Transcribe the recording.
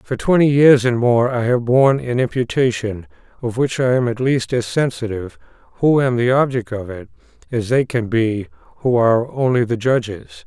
For 20 years and more I have borne an imputation, of which I am at least as sensitive, who am the object of it, as they can be, who are only the judges.